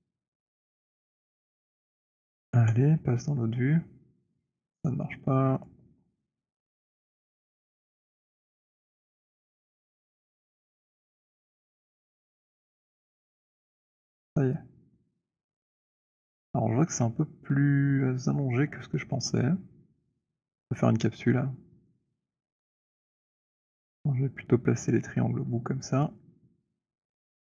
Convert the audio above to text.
Allez, passe dans l'autre vue. Ça ne marche pas. Ça y est. Alors je vois que c'est un peu plus allongé que ce que je pensais. On va faire une capsule. Je vais plutôt placer les triangles au bout comme ça.